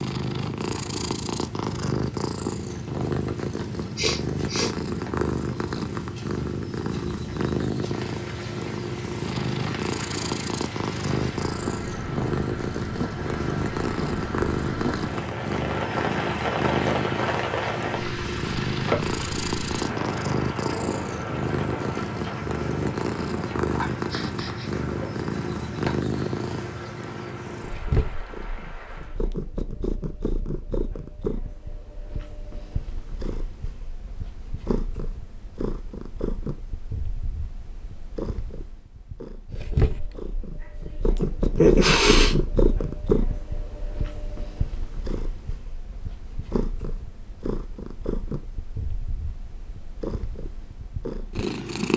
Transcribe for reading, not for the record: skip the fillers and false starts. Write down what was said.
(no speech)